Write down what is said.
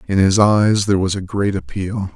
In his eyes there was a great appeal.